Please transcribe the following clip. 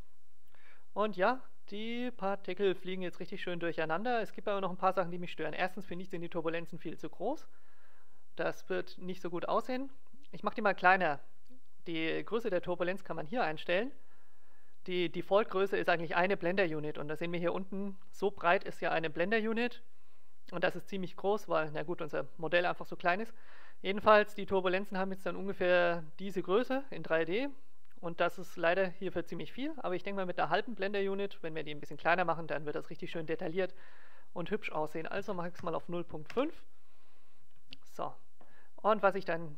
Und ja, die Partikel fliegen jetzt richtig schön durcheinander. Es gibt aber noch ein paar Sachen, die mich stören. Erstens finde ich, sind die Turbulenzen viel zu groß. Das wird nicht so gut aussehen. Ich mache die mal kleiner. Die Größe der Turbulenz kann man hier einstellen. Die Default-Größe ist eigentlich eine Blender-Unit. Und da sehen wir hier unten, so breit ist ja eine Blender-Unit. Und das ist ziemlich groß, weil, na gut, unser Modell einfach so klein ist. Jedenfalls, die Turbulenzen haben jetzt dann ungefähr diese Größe in 3D. Und das ist leider hierfür ziemlich viel. Aber ich denke mal, mit einer halben Blender-Unit, wenn wir die ein bisschen kleiner machen, dann wird das richtig schön detailliert und hübsch aussehen. Also mache ich es mal auf 0.5. So. Und was ich dann